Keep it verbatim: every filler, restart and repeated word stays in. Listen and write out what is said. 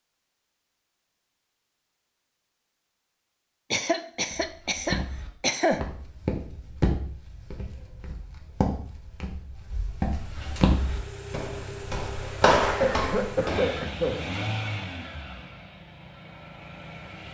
(no speech)